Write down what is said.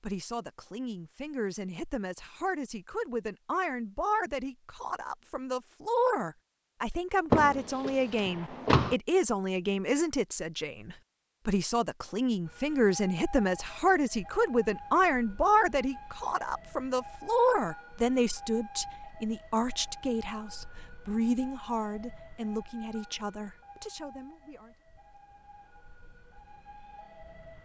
but he saw the clinging fingers and hit them as hard as he could with an iron bar that he caught up from the floor. "I think I'm glad it's only a game. It is only a game, isn't it?" said Jane. But he saw the clinging fingers and hit them as hard as he could with an iron bar that he caught up from the floor. Then they stood in the arched gatehouse, breathing hard and looking at each other to show them we aren't.